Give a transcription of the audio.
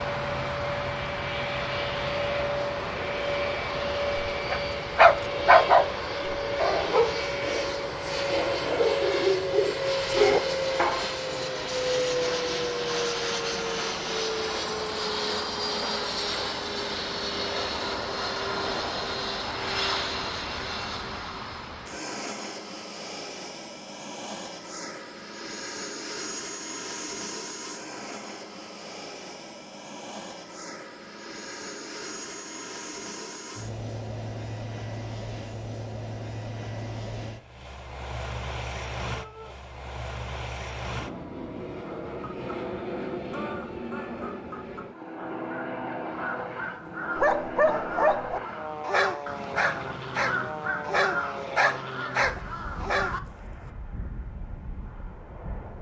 (no speech)